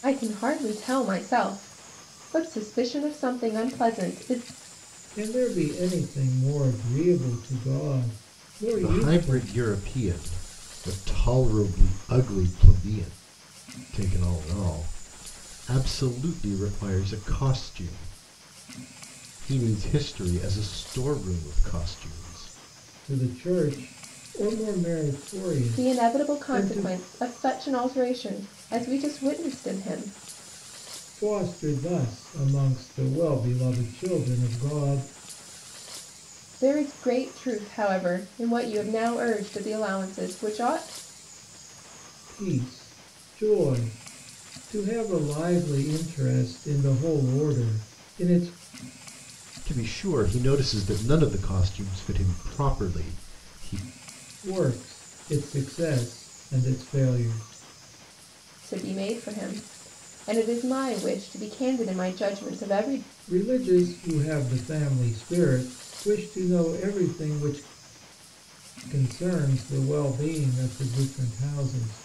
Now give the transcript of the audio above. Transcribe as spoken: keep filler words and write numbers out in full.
I can hardly tell myself, but suspicion of something unpleasant is... Can there be anything more agreeable to God? More the useful? Hybrid European, the tolerably ugly plebeian, taken all in all, absolutely requires a costume. He needs history as a storeroom of costumes. To the church, or more meritorious... The inevitable consequence of such an alteration as we just witnessed in him. Fostered thus amongst the well-beloved children of God. There is great truth, however, in what you have now urged of the allowances, which ought... Peace, joy, to have a lively interest in the whole order, in its... To be sure, he notices that none of the costumes fit him properly. He works its success and its failure to be made for him, and it is my wish to be candid in my judgment of every... Religious who have the family spirit wish to know everything which concerns the well-being of the different houses.